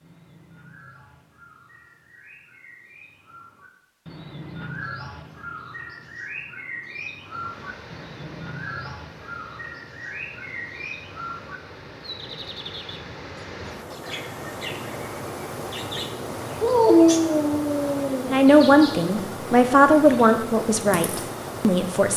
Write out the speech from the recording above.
I know one thing. My father would want what was right, only at Fort